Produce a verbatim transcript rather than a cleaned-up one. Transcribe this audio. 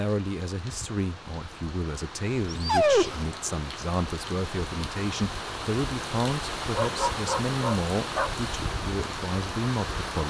primarily as a history, or if you will, as a tale in which, amid some examples worthy of imitation, there will be found perhaps as many more which it were advisable not to follow.